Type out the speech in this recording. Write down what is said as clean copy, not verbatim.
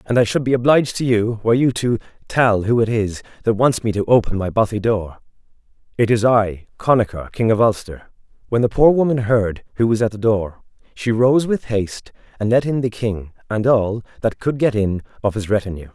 and I should be obliged to you were you to tell who it is that wants me to open my bothy door. It is I, Connachar, King of Ulster. When the poor woman heard who was at the door, she rose with haste and let in the king and all that could get in of his retinue.